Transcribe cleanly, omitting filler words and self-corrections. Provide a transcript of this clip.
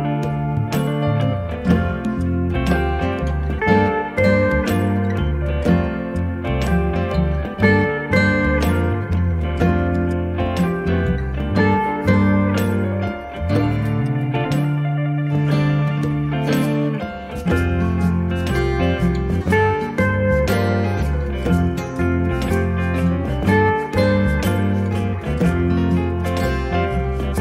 (no speech)